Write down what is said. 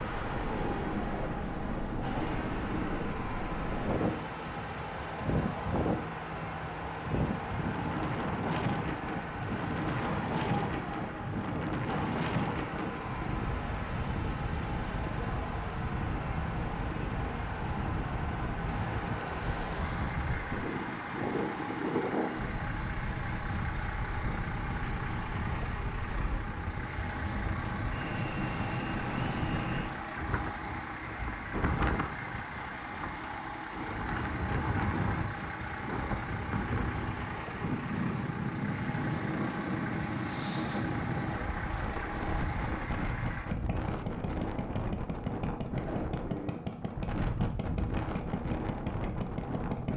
(no speech)